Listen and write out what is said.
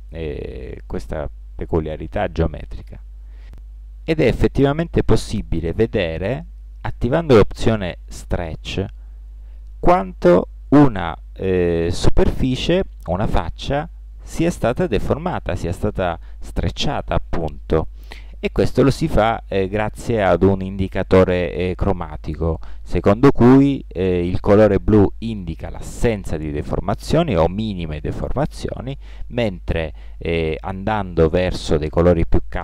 questa peculiarità geometrica. Ed è effettivamente possibile vedere, attivando l'opzione Stretch, quanto una superficie, una faccia, sia stata deformata, sia stata strecciata appunto, e questo lo si fa grazie ad un indicatore cromatico, secondo cui il colore blu indica l'assenza di deformazioni o minime deformazioni, mentre andando verso dei colori più